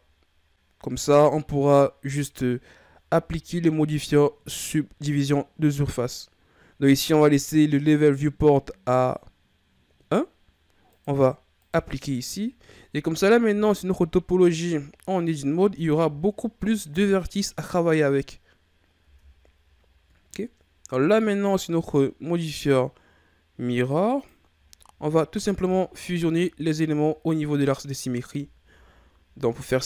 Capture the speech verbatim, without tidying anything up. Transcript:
Comme ça, on pourra juste appliquer le modifiant subdivision de surface. Donc ici, on va laisser le level viewport à un. On va appliquer ici. Et comme ça, là, maintenant, sur notre topologie en Engine Mode, il y aura beaucoup plus de vertices à travailler avec. Ok. Alors là, maintenant, sur notre modifieur Mirror, on va tout simplement fusionner les éléments au niveau de l'axe de symétrie. Donc, pour faire